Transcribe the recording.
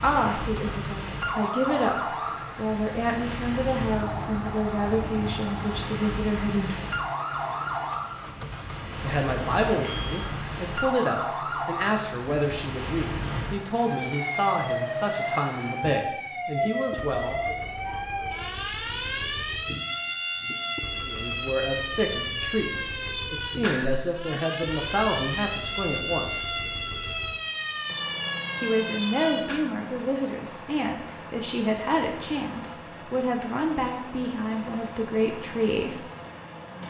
"Ah!" said Issachar, "I give it up." while their aunt returned to the house and to those avocations which the visitor had hinted. I had my Bible with me. I pulled it out, and asked her whether she would read. He told me he saw him such a time in the bay, and he was well, were as thick as the trees. It seemed as if there had been 1,000 hatchets going at once. He was in no humor for visitors, and, if she had had a chance, would have run back behind one of the great trees.